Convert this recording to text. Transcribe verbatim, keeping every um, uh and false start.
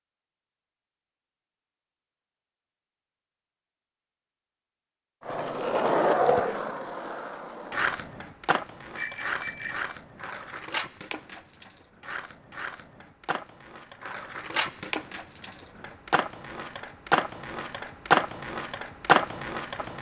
(no speech)